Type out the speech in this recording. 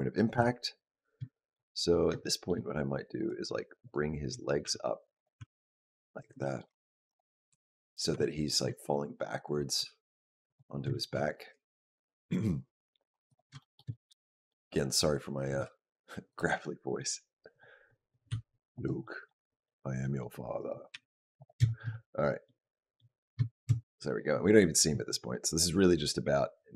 of impact. So at this point, what I might do is like bring his legs up like that, so that he's like falling backwards onto his back. Again, sorry for my grappling voice. Luke, I am your father. All right. So there we go. We don't even see him at this point. So this is really just about